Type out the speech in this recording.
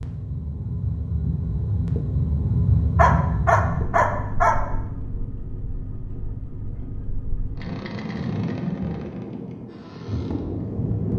(no speech)